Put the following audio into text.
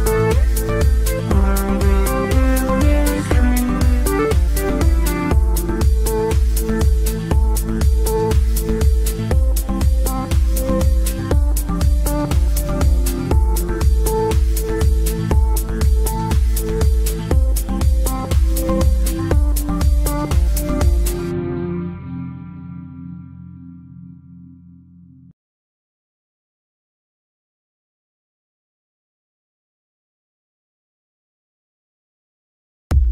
(no speech)